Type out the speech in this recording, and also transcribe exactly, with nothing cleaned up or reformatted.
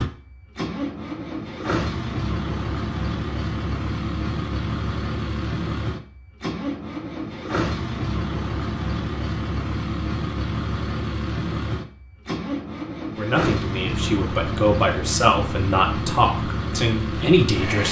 Nothing to me if she would but go by herself and not talk. In any dangerous